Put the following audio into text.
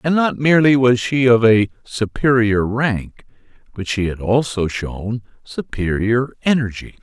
And not merely was she of a superior rank, but she had also shown superior energy.